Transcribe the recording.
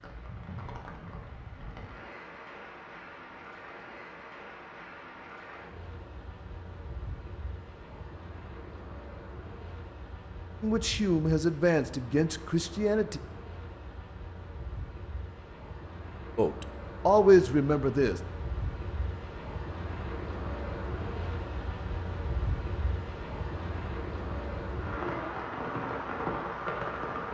in which Hume has advanced against Christianity. Quote, always remember this.